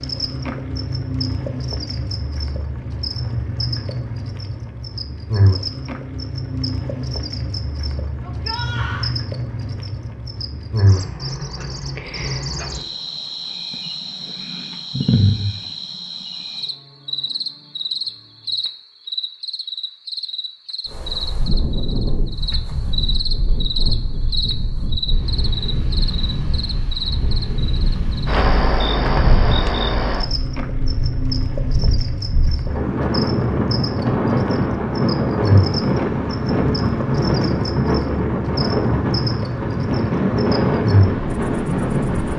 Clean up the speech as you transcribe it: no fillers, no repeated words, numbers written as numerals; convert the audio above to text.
(no speech)